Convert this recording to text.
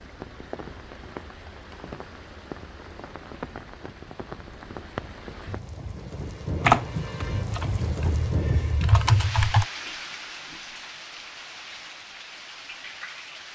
(no speech)